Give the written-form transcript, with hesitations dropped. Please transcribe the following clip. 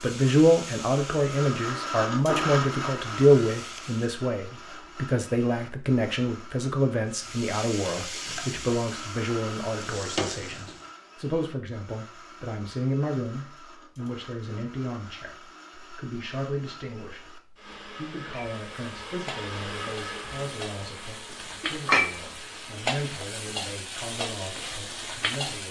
But visual and auditory images are much more difficult to deal with in this way because they lack the connection with physical events in the outer world, which belongs to visual and auditory sensations. Suppose, for example, that I am sitting in my room in which there is an empty armchair. It could be sharply distinguished. You could call an occurrence physical under those causal laws of the physical world, and mental under those causal laws of the mental world.